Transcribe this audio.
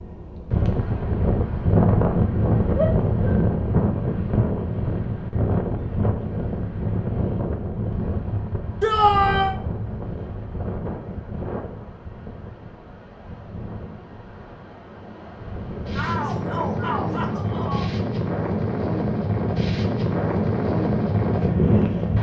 (no speech)